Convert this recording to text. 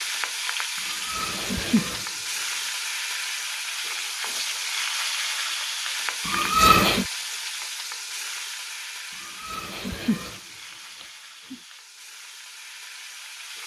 (no speech)